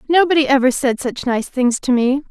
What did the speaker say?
Nobody ever said such nice things to me.